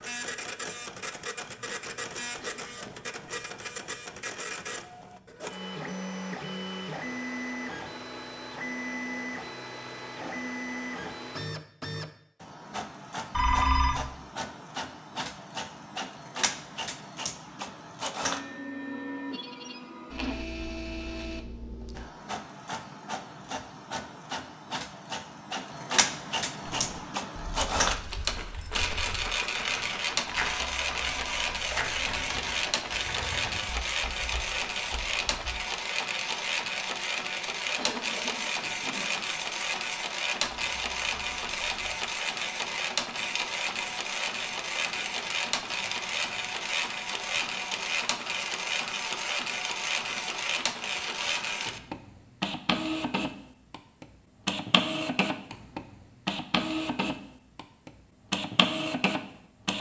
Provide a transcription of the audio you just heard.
(no speech)